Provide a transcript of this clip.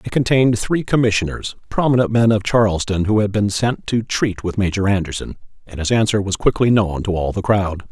It contained 3 commissioners, prominent men of Charleston who had been sent to treat with Major Anderson, and his answer was quickly known to all the crowd.